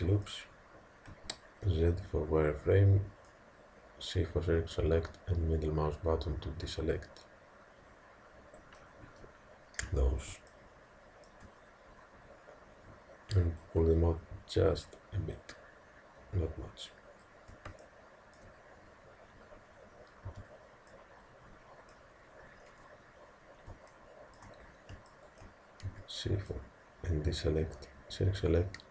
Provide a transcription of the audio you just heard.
Oops. Z for wireframe, C for circle select, and middle mouse button to deselect those. And pull them out just a bit, not much. C for and deselect, select